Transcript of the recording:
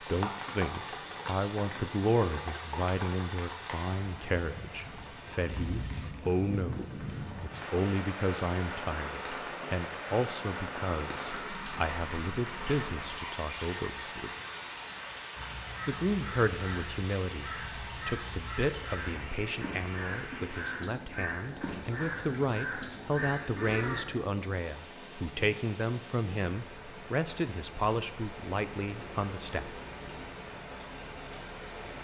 Don't think I want the glory of riding in your fine carriage," said he. "Oh, no, it's only because I am tired, and also because I have a little business to talk over with you." The groom heard him with humility, took the bit of the impatient animal with his left hand, and with the right held out the reins to Andrea, who, taking them from him, rested his polished boot lightly on the step.